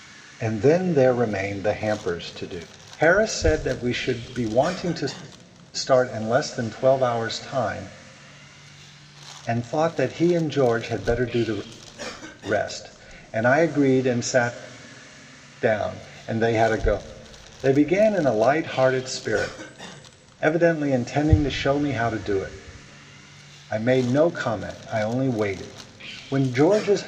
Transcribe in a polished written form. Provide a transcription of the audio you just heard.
And then there remained the hampers to do. Harris said that we should be wanting to start in less than 12 hours' time, and thought that he and George had better do the rest. And I agreed and sat down, and they had a go. They began in a light-hearted spirit, evidently intending to show me how to do it. I made no comment, I only waited. When George's